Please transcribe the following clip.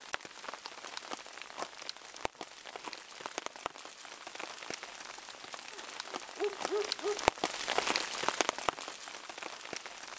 (no speech)